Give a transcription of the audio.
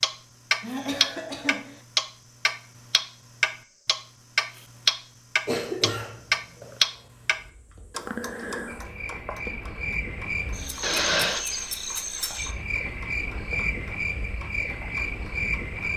(no speech)